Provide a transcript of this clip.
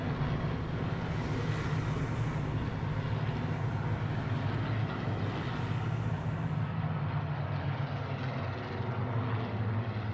(no speech)